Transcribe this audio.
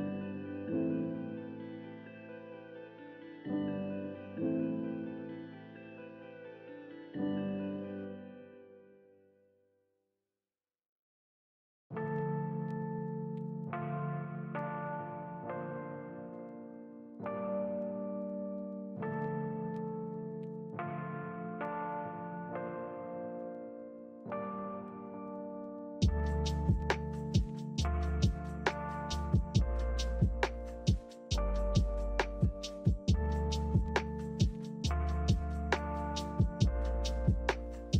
(no speech)